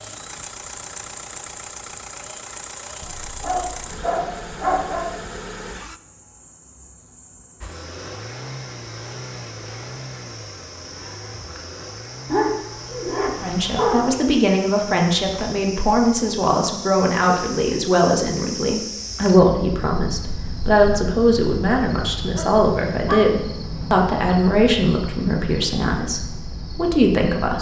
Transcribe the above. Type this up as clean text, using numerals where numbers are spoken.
Friendship. That was the beginning of a friendship that made poor Mrs. Wallace groan outwardly as well as inwardly. "I won't," he promised, "but I don't suppose it would matter much to Miss Oliver if I did." Thought the admiration looked from her piercing eyes. "What do you think of us?"